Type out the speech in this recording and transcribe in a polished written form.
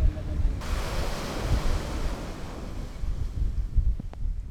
(no speech)